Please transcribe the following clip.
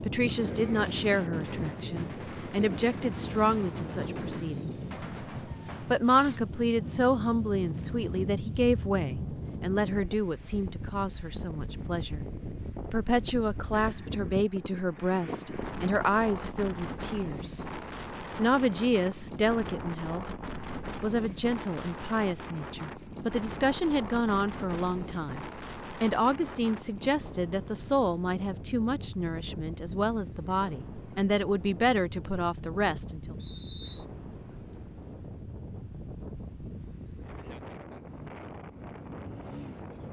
Patricius did not share her attraction, and objected strongly to such proceedings. But Monica pleaded so humbly and sweetly that he gave way, and let her do what seemed to cause her so much pleasure. Perpetua clasped her baby to her breast, and her eyes filled with tears. Navigius, delicate in health, was of a gentle and pious nature. But the discussion had gone on for a long time, and Augustine suggested that the soul might have too much nourishment as well as the body, and that it would be better to put off the rest until